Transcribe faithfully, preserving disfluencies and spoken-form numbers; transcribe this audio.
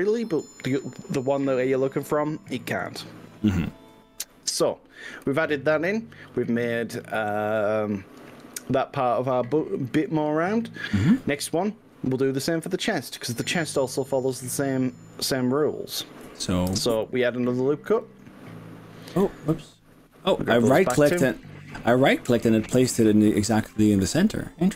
really, but the, the one that you're looking from, it can't. Mm-hmm. So, we've added that in. We've made um, that part of our bit more round. Mm-hmm. Next one, we'll do the same for the chest, because the chest also follows the same same rules. So, so we add another loop cut. Oh, whoops. Oh, I right-clicked it. I right-clicked and it placed it in the, exactly in the center. Interesting.